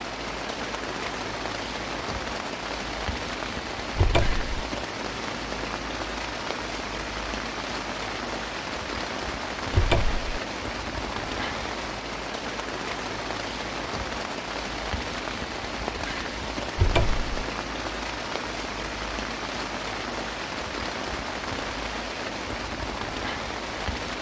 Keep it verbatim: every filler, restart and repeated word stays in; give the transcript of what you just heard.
(no speech)